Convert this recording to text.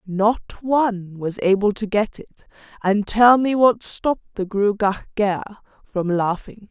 Not one was able to get it, and tell me what stopped the Gruagach Gaire from laughing.